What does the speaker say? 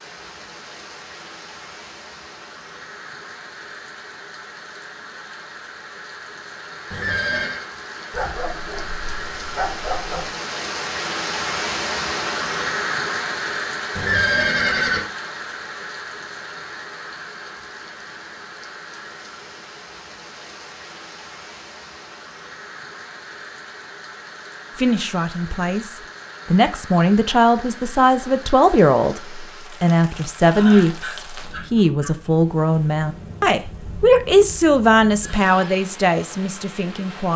Finished writing plays. The next morning the child was the size of a 12-year-old, and after 7 weeks he was a full-grown man. Hey, where is Sylvanus Power these days? Mr. Fink inquired.